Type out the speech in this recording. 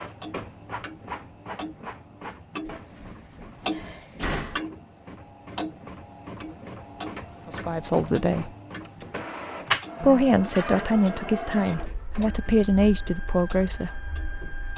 Costs 5 souls a day. Poor Rian said D'Artagnan took his time, and that appeared an age to the poor grocer.